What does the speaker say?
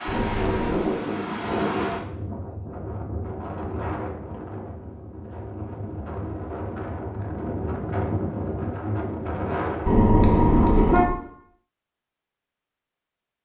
(no speech)